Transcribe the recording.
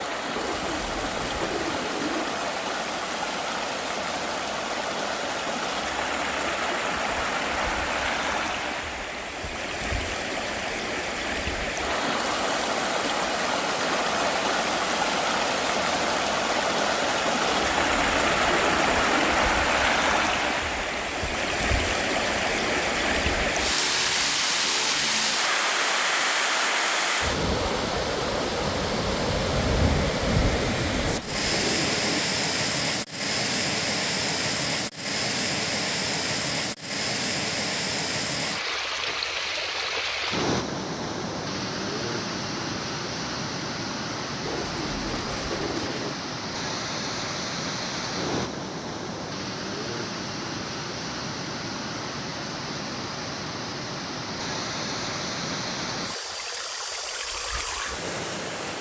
(no speech)